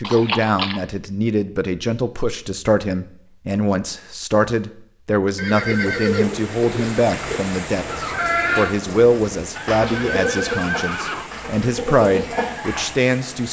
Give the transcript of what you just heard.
to go down that it needed but a gentle push to start him, and once started, there was nothing within him to hold him back from the depths, for his will was as flabby as his conscience, and his pride, which stands to